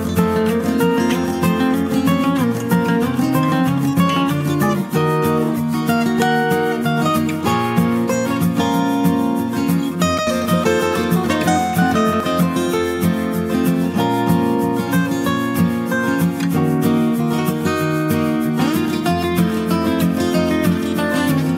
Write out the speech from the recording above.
(no speech)